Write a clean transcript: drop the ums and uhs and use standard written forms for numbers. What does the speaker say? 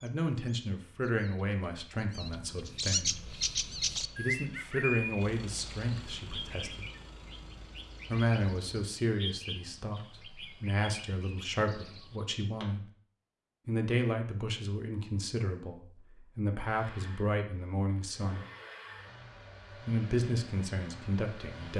I had no intention of frittering away my strength on that sort of thing. It isn't frittering away the strength, she protested. Her manner was so serious that he stopped and asked her a little sharply what she wanted. In the daylight the bushes were inconsiderable, and the path was bright in the morning sun. When a business concern is conducting